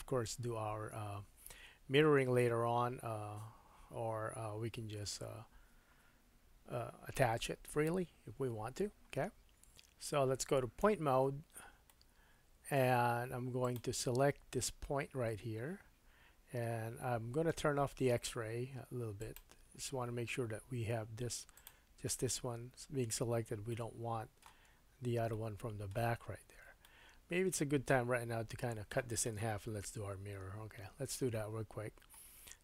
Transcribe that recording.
course do our mirroring later on, or we can just attach it freely if we want to. Okay, so let's go to point mode, and I'm going to select this point right here, and I'm going to turn off the X-ray a little bit. Just want to make sure that we have this, just this one being selected. We don't want the other one from the back right there. Maybe it's a good time right now to kind of cut this in half, and let's do our mirror. Okay, let's do that real quick.